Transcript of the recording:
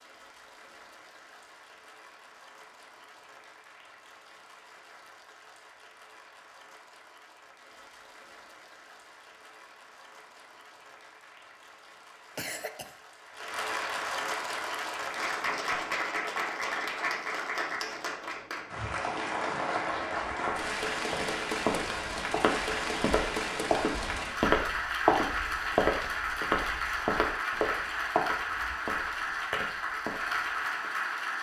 (no speech)